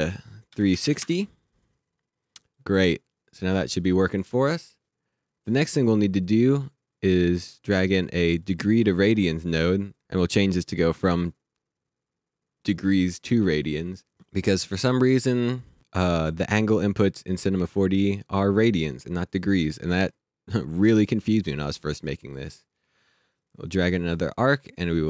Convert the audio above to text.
360. Great. So now that should be working for us. The next thing we'll need to do is drag in a degree to radians node, and we'll change this to go from degrees to radians, because for some reason the angle inputs in Cinema 4D are radians and not degrees, and that really confused me when I was first making this. We'll drag in another arc, and we